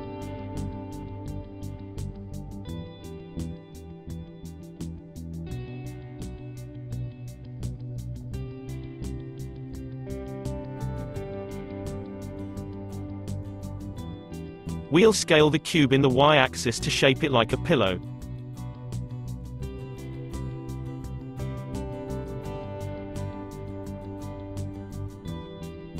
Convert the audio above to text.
We'll scale the cube in the y-axis to shape it like a pillow.